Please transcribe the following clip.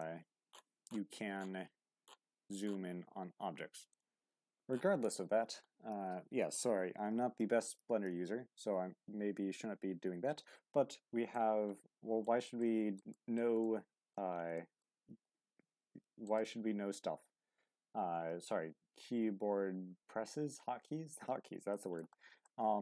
you can zoom in on objects. Regardless of that, yeah, sorry, I'm not the best Blender user, so I maybe shouldn't be doing that, but we have, well, why should we know stuff? Sorry, keyboard presses, hotkeys, that's the word.